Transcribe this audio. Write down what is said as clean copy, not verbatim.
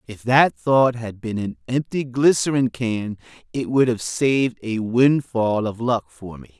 If that thought had been an empty glycerin can, it would have saved a windfall of luck for me.